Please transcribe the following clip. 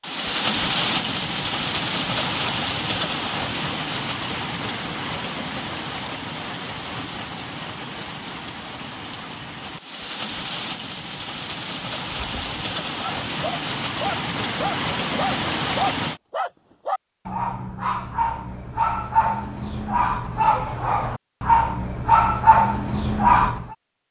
(no speech)